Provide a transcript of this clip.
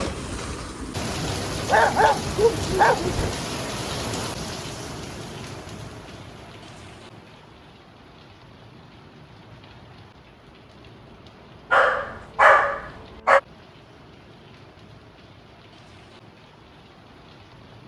(no speech)